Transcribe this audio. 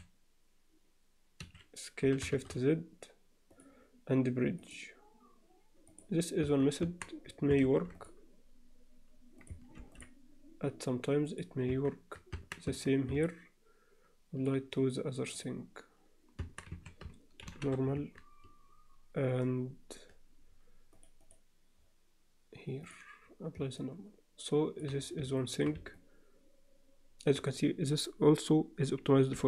scale shift Z and bridge. This is one method. It may work, at sometimes it may work the same here. Apply to the other thing, normal, and here apply the normal. So this is one thing. As you can see, this also is optimized for